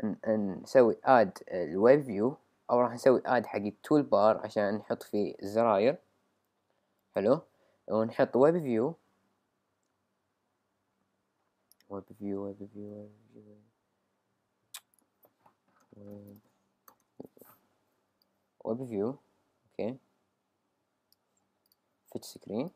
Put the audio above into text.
نسوي اد الويب فيو، او راح نسوي اد حق التول بار عشان نحط فيه الزراير. حلو، ونحط ويب فيو اوكي، فيتش سكرين.